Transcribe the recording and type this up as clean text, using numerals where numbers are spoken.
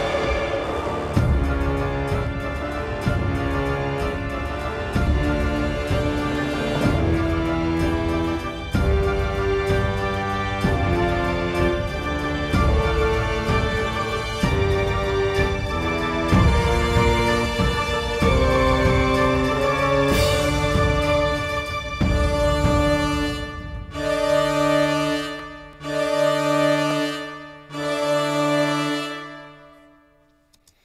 (no speech)